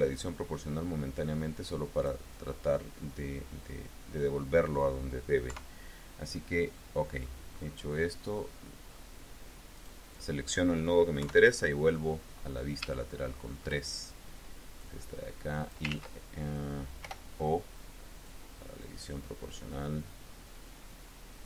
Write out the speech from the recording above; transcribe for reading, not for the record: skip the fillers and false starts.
La edición proporcional momentáneamente solo para tratar de devolverlo a donde debe. Así que, ok, hecho esto, selecciono el nodo que me interesa y vuelvo a la vista lateral con 3. Esta de acá y O para la edición proporcional.